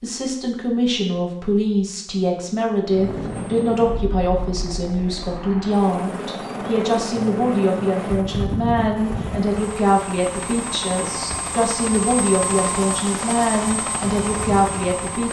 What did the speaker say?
Assistant Commissioner of Police T.X. Meredith did not occupy offices in New Scotland Yard. He had just seen the body of the unfortunate man and had looked carefully at the features.